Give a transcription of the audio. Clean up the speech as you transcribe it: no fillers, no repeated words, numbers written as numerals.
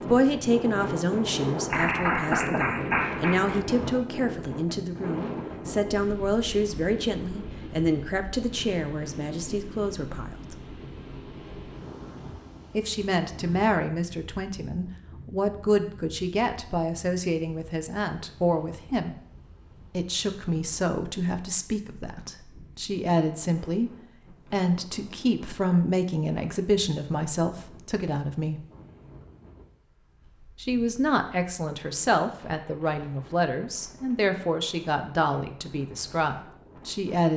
The boy had taken off his own shoes after he passed the guard, and now he tiptoed carefully into the room, set down the royal shoes very gently, and then crept to the chair where His Majesty's clothes were piled. If she meant to marry Mr. Twentyman, what good could she get by associating with his aunt or with him? "It shook me so to have to speak of that," she added simply, "and to keep from making an exhibition of myself took it out of me." She was not excellent herself at the writing of letters, and therefore she got Dolly to be the scribe. She added